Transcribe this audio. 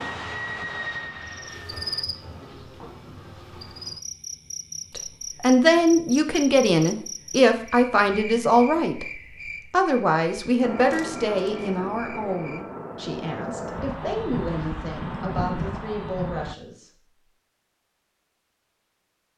And then you can get in if I find it is all right. Otherwise, we had better stay in our own. She asked if they knew anything about the 3 bulrushes.